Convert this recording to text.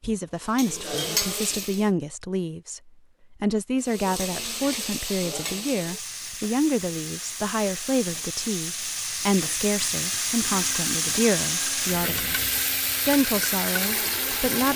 Peas of the finest fruit consist of the youngest leaves, and as these are gathered at 4 different periods of the year, the younger the leaves, the higher flavored the tea, and the scarcer, and consequently the dearer, the article. Then Pulsario, but